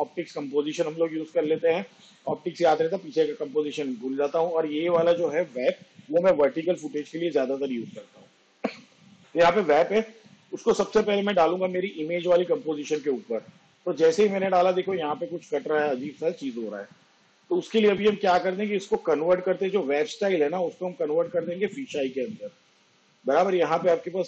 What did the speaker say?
Optics composition हम लोग use कर लेते हैं। ऑप्टिक्स याद रहता, पीछे का कंपोजिशन भूल जाता हूँ। और ये वाला जो है वेब, वो मैं वर्टिकल फुटेज के लिए ज्यादातर यूज करता हूँ। तो यहाँ पे वेब है, उसको सबसे पहले मैं डालूंगा मेरी इमेज वाली कंपोजिशन के ऊपर। तो जैसे ही मैंने डाला, देखो यहाँ पे कुछ कट रहा है, अजीब सा चीज हो रहा है। तो उसके लिए अभी हम क्या कर देंगे, इसको कन्वर्ट करते, जो वेब स्टाइल है ना, उसको हम कन्वर्ट कर देंगे फिशाई के अंदर। बराबर, यहाँ पे आपके पास